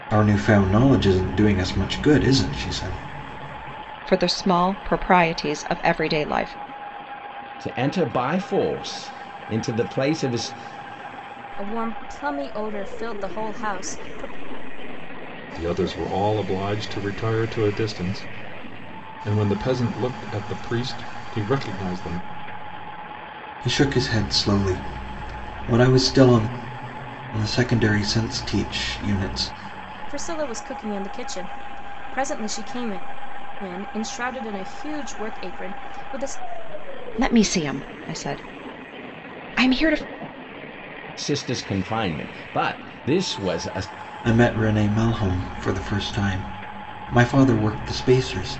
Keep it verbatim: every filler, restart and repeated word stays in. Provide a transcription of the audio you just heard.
Our newfound knowledge isn't doing us much good, is it? She said. For the small proprieties of everyday life. To enter by force into the place of his... A warm, plummy odor filled the whole house. The others were all obliged to retire to a distance, and when the peasant looked at the priest, he recognized them. He shook his head slowly. When I was still on, on the secondary sense teach units. Priscilla was cooking in the kitchen. Presently she came in, in enshrouded in a huge work apron, with a... Let me see him, I said. I'm here to... Sister's confinement, but this was a... I met Renee Malholm for the first time. My father worked the spacers.